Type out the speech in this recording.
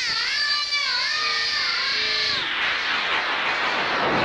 (no speech)